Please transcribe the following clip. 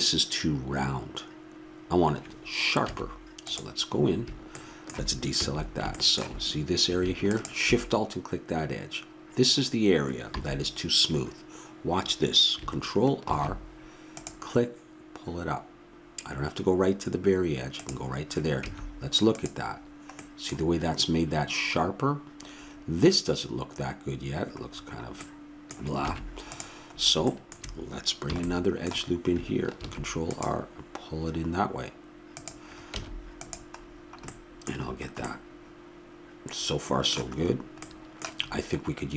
This is too round. I want it sharper. So let's go in. Let's deselect that. So see this area here? Shift Alt and click that edge. This is the area that is too smooth. Watch this. Control R, click, pull it up. I don't have to go right to the very edge. I can go right to there. Let's look at that. See the way that's made that sharper? This doesn't look that good yet. It looks kind of blah. So let's bring another edge loop in here. Control R and pull it in that way. And I'll get that. So far so good. I think we could